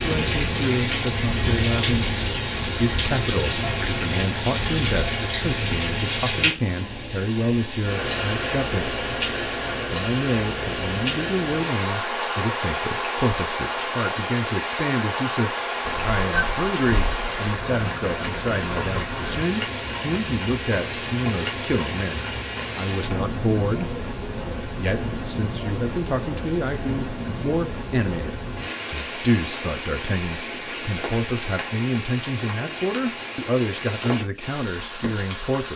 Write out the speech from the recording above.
That's not very laughing. Use capital. If the man ought to invest as sensibly as he possibly can. Very well, monsieur. I accept it. But I know that when you give your word on it is sacred. Porthos's heart began to expand as he said, I am hungry. And he sat himself beside Madame Touchen, whom he looked at in the most killing manner. I was not bored. Yet, since you have been talking to me, I feel more animated. Deuce, thought D'Artagnan. Can Porthos have any intentions in that quarter? The others got under the counters, fearing Porthos.